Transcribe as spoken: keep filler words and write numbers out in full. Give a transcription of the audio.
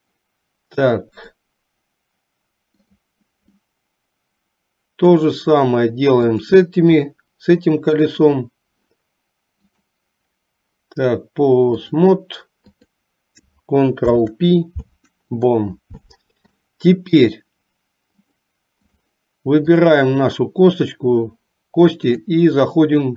Так. То же самое делаем с этими, с этим колесом. Так, PostMod, контрол-P, бом. Теперь выбираем нашу косточку, кости и заходим